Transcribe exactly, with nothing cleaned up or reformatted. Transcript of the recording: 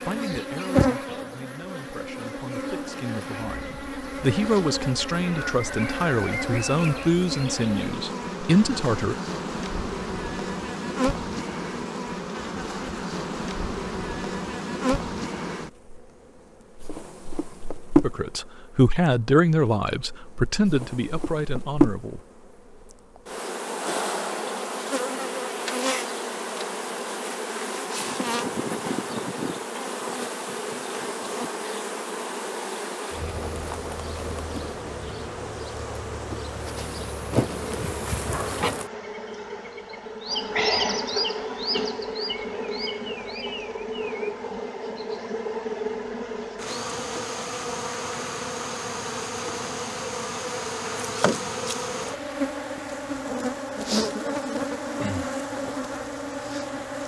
Finding that arrows made no impression upon the thick skin of the lion, the hero was constrained to trust entirely to his own thews and sinews. Into Tartarus. Hypocrites, who had, during their lives, pretended to be upright and honorable.